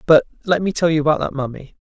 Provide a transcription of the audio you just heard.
But let me tell you about that mummy.